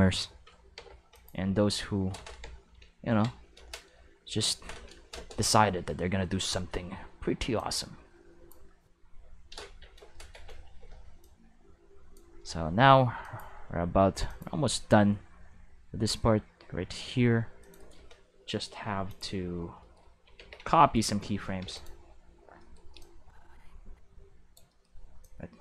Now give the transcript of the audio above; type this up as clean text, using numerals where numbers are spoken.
and those who, you know, just decided that they're gonna do something pretty awesome. So now we're almost done with this part right here. Just have to copy some keyframes.